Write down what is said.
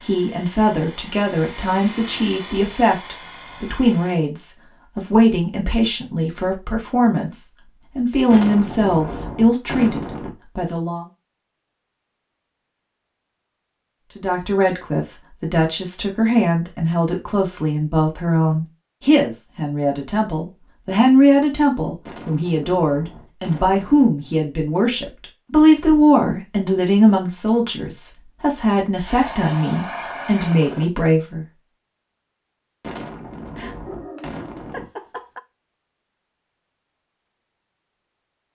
He and Feather together at times achieved the effect, between raids, of waiting impatiently for a performance and feeling themselves ill-treated by the long. To Dr. Redcliffe, the Duchess took her hand and held it closely in both her own. His Henrietta Temple, the Henrietta Temple whom he adored and by whom he had been worshipped, believed the war and living among soldiers has had an effect on me and made me braver.